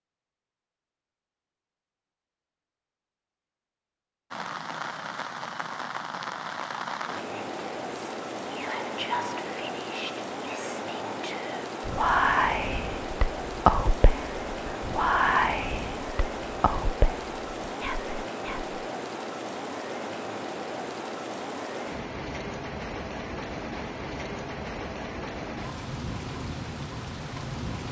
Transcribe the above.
You have just finished listening to Wide Open,